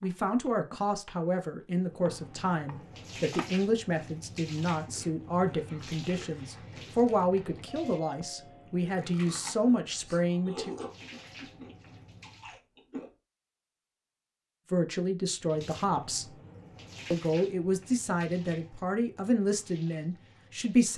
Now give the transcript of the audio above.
We found to our cost, however, in the course of time, that the English methods did not suit our different conditions, for while we could kill the lice, we had to use so much spraying material, virtually destroyed the hops. It was decided that a party of enlisted men should be